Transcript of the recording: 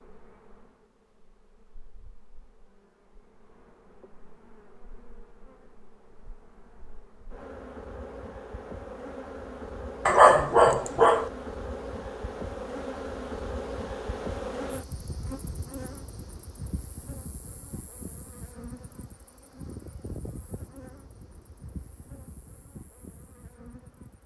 (no speech)